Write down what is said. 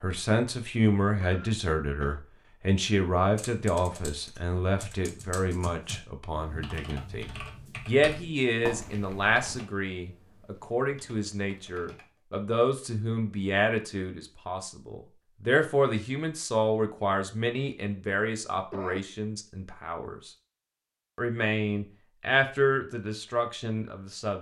Her sense of humor had deserted her, and she arrived at the office and left it very much upon her dignity. Yet he is, in the last degree, according to his nature, of those to whom beatitude is possible. Therefore, the human soul requires many and various operations and powers. Remain, after the destruction of the subject,